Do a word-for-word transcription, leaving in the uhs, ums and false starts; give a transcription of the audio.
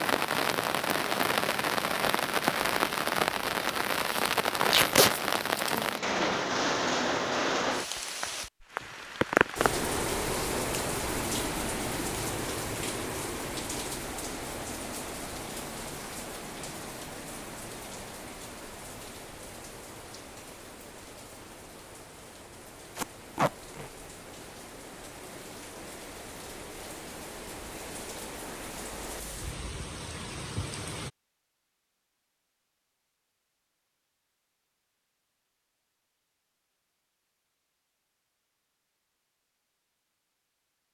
(no speech)